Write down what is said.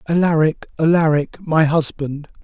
Alaric, Alaric, my husband.